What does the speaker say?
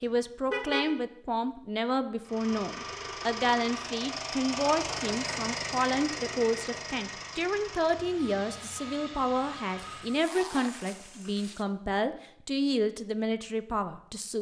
he was proclaimed with pomp never before known. A gallant fleet convoyed him from Holland to the coast of Kent. During 13 years, the civil power had, in every conflict, been compelled to yield to the military power to suit